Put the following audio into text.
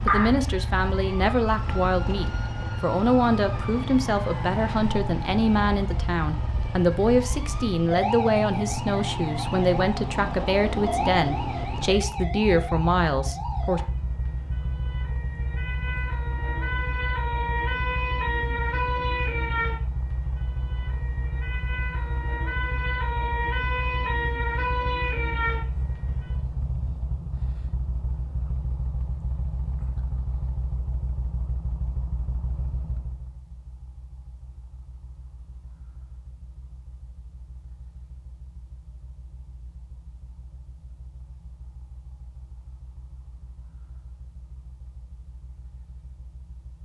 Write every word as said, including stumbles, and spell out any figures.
But the minister's family never lacked wild meat, for Onawandah proved himself a better hunter than any man in the town, and the boy of sixteen led the way on his snowshoes when they went to track a bear to its den, chased the deer for miles, or